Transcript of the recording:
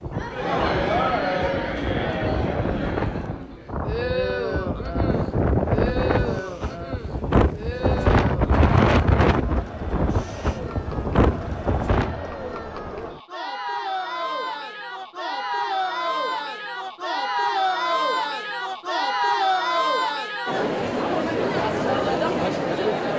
Boo. Mm-mm. Boo. Mm-mm. Boo.